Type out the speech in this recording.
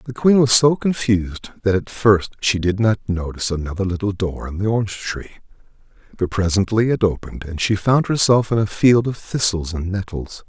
The queen was so confused that at first she did not notice another little door in the orange tree. But presently it opened, and she found herself in a field of thistles and nettles.